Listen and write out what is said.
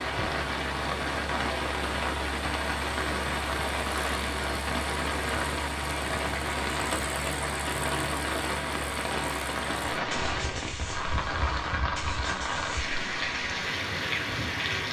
(no speech)